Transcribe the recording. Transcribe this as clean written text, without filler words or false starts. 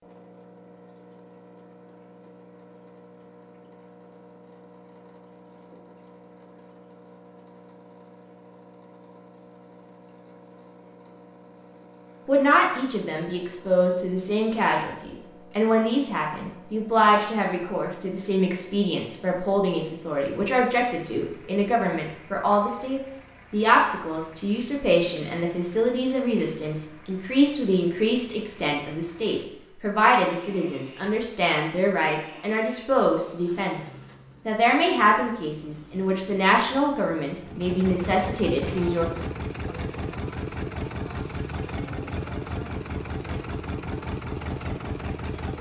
Would not each of them be exposed to the same casualties, and when these happen, be obliged to have recourse to the same expedients for upholding its authority, which are objected to in a government for all the states? The obstacles to usurpation and the facilities of resistance increase with the increased extent of the state, provided the citizens understand their rights and are disposed to defend them. That there may happen cases in which the national government may be necessitated to resort to them.